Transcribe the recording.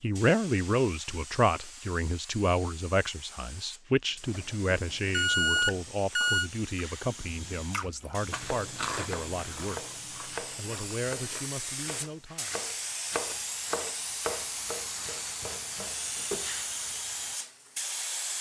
He rarely rose to a trot during his 2 hours of exercise, which, to the 2 attachés who were told off for the duty of accompanying him, was the hardest part of their allotted work, and was aware that she must lose no time.